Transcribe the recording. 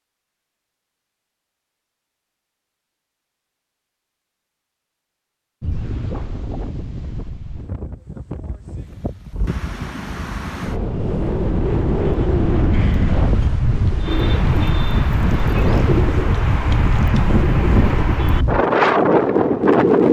(no speech)